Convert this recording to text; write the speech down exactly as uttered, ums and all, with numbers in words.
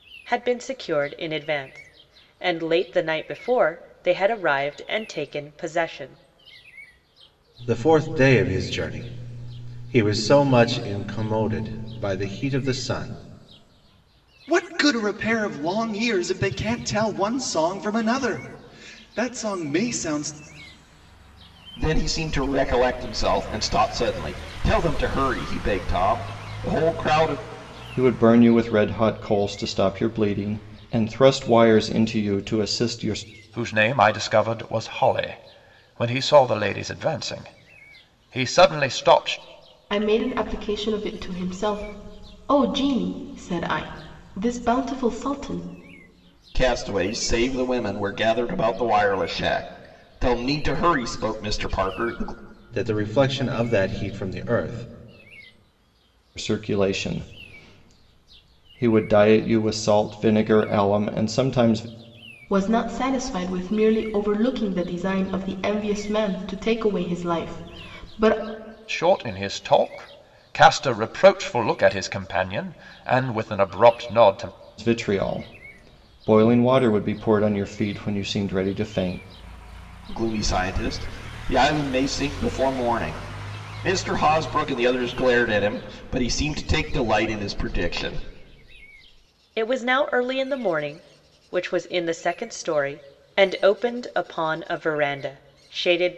had been secured in advance, and late the night before they had arrived and taken possession. The fourth day of his journey he was so much incommoded by the heat of the sun. What good are a pair of long ears if they can't tell one song from another? That song may sound... Then he seemed to recollect himself and stopped suddenly. Tell them to hurry, he begged Tom. The whole crowd of... He would burn you with red-hot coals to stop your bleeding, and thrust wires into you to assist your... Whose name I discovered was Holly, when he saw the ladies advancing. He suddenly stopped. I made an application of it to himself. "Oh, genie," said I, "this bountiful sultan." Castaways, save the women, were gathered about the wireless shack. "Tell me to hurry," spoke Mister Parker. That the reflection of that heat from the earth... circulation. He would diet you with salt, vinegar, alum, and sometimes... was not satisfied with merely overlooking the design of the envious man to take away his life, but... Short in his talk, cast a reproachful look at his companion, and with an abrupt nod to... vitriol. Boiling water would be poured on your feet when you seemed ready to faint. Gloomy scientist. The island may sink before morning. Mister Hosbrook and the others glared at him, but he seemed to take delight in his prediction. It was now early in the morning, which was in the second story, and opened upon a veranda, shaded